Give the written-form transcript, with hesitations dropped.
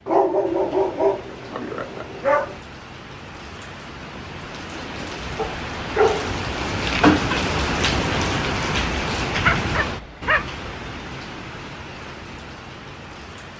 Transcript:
I'll be right back.